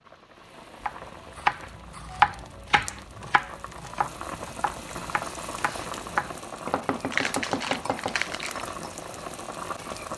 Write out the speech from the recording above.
(no speech)